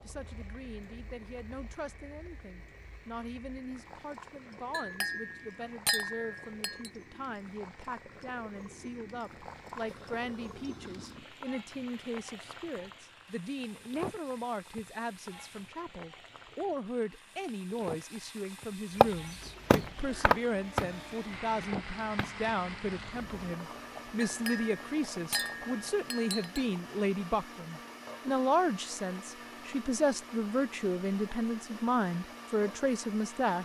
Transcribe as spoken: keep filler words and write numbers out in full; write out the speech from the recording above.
to such a degree, indeed, that he had no trust in anything, not even in his parchment bonds, which, the better preserved from the tooth of time, he had packed down and sealed up, like brandy peaches, in a tin case of spirits. The dean never remarked his absence from chapel, or heard any noise issuing from his rooms. If perseverance and forty thousand pounds down could have tempered him, Miss Lydia Croesus would certainly have been Lady Buckram. In a large sense, she possessed the virtue of independence of mind, for a trace of moustache